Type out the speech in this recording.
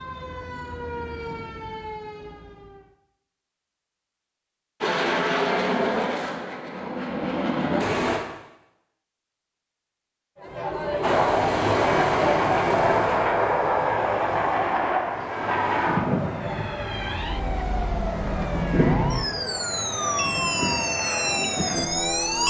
(no speech)